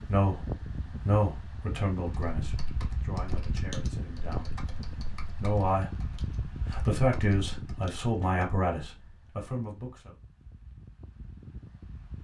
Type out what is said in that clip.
No, no, returned Lord Greenwich, drawing up a chair and sitting down. No, the fact is, I've sold my apparatus. A firm of books